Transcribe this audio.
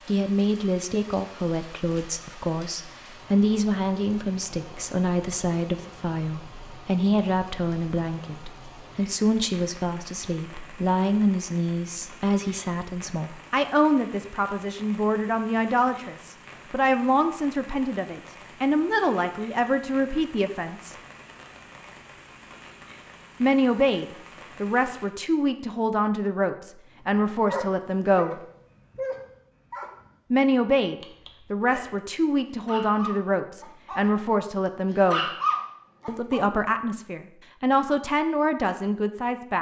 He had made Liz take off her wet clothes, of course, and these were hanging from sticks on either side of the fire, and he had wrapped her in a blanket, and soon she was fast asleep, lying on his knees as he sat and smoked. I own that this proposition bordered on the idolatrous, but I have long since repented of it, and am little likely ever to repeat the offence. Many obeyed. The rest were too weak to hold on to the ropes, and were forced to let them go. Many obeyed. The rest were too weak to hold on to the ropes, and were forced to let them go. Of the upper atmosphere, and also 10 or a dozen good-sized bats